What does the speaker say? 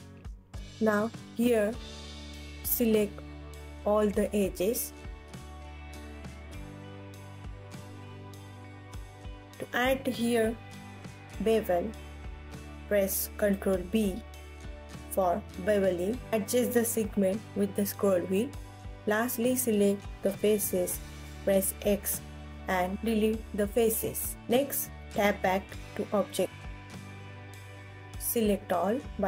Now here select all the edges. To add here bevel, press Ctrl B for beveling. Adjust the segment with the scroll wheel. Lastly, select the faces, press X and delete the faces. Next, tap back to object. Select all by